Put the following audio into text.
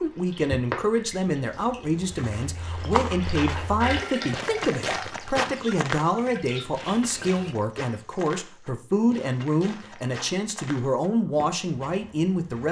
weaken and encourage them in their outrageous demands, went and paid $5.50, think of it, practically $1 a day for unskilled work and, of course, her food and room and a chance to do her own washing right in with the rest